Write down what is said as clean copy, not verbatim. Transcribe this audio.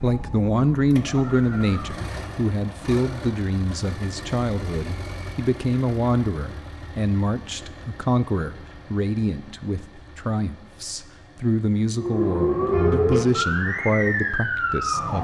Like the wandering children of nature who had filled the dreams of his childhood, he became a wanderer and marched a conqueror, radiant with triumphs, through the musical world. The position required the practice of